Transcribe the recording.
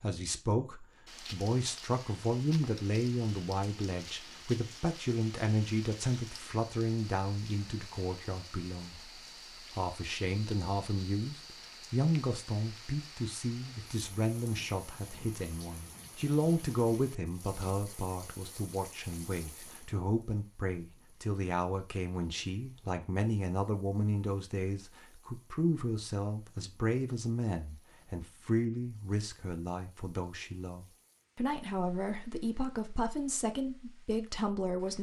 As he spoke, the boy struck a volume that lay on the wide ledge with a petulant energy that sent it fluttering down into the courtyard below. Half ashamed and half amused, young Gaston peeped to see if this random shot had hit anyone. She longed to go with him, but her part was to watch and wait, to hope and pray, till the hour came when she, like many another woman in those days, could prove herself as brave as a man, and freely risk her life for those she loved. Tonight, however, the epoch of Puffin's second big tumbler was